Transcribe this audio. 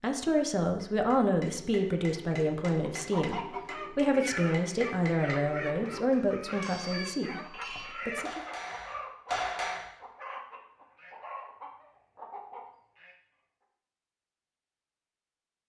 As to ourselves, we all know the speed produced by the employment of steam. We have experienced it either on railroads or in boats when crossing the sea.